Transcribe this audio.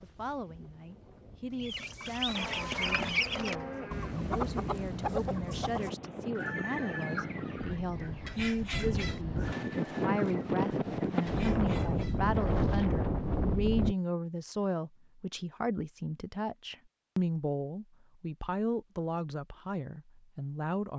The following night, hideous sounds were heard in the fields, and those who dared to open their shutters to see what the matter was, beheld a huge lizard beast, with fiery breath, and accompanied by rattling thunder, raging over the soil, which he hardly seemed to touch. Bowl, we pile the logs up higher, and loud